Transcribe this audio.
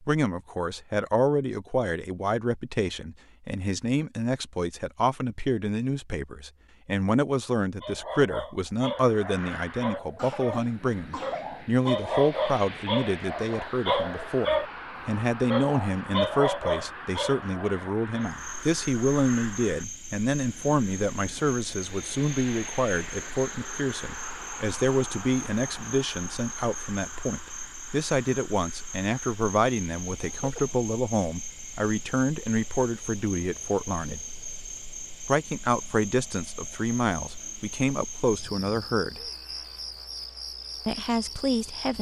Brigham, of course, had already acquired a wide reputation, and his name and exploits had often appeared in the newspapers, and when it was learned that this critter was none other than the identical buffalo-hunting Brigham, nearly the whole crowd admitted that they had heard of him before, and had they known him in the first place, they certainly would have ruled him out. This he willingly did, and then informed me that my services would soon be required at Fort McPherson, as there was to be an expedition sent out from that point. This I did at once, and after providing them with a comfortable little home, I returned and reported for duty at Fort Larned. Striking out for a distance of 3 miles, we came up close to another herd. It has pleased Heaven